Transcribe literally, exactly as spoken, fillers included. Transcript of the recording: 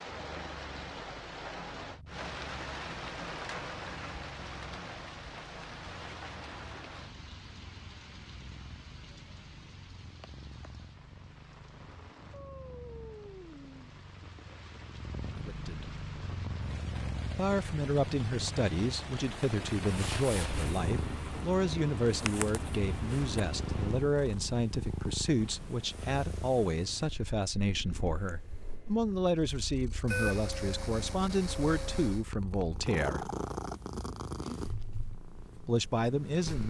Far from interrupting her studies, which had hitherto been the joy of her life, Laura's university work gave new zest to the literary and scientific pursuits which had always such a fascination for her. Among the letters received from her illustrious correspondents were two from Voltaire. Published by them is in